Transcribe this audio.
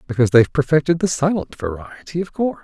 because they've perfected the silent variety, of course.